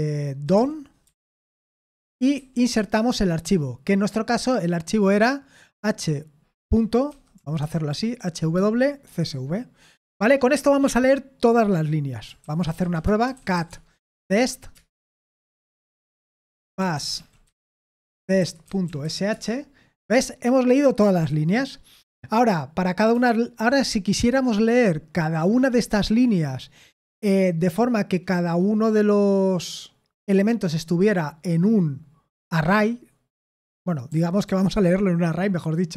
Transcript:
done y insertamos el archivo, que en nuestro caso el archivo era vamos a hacerlo así, hwcsv. ¿Vale? Con esto vamos a leer todas las líneas. Vamos a hacer una prueba, cat test pass test.sh. ¿Ves? Hemos leído todas las líneas. Ahora, ahora si quisiéramos leer cada una de estas líneas de forma que cada uno de los elementos estuviera en un array, bueno, digamos que vamos a leerlo en un array, mejor dicho,